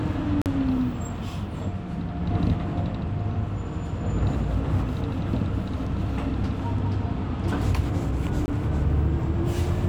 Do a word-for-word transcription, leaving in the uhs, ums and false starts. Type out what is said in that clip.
(no speech)